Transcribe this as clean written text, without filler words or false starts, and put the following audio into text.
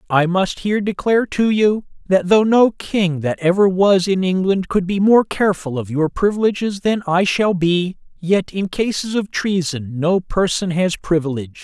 I must here declare to you that though no king that ever was in England could be more careful of your privileges than I shall be, yet in cases of treason no person has privilege.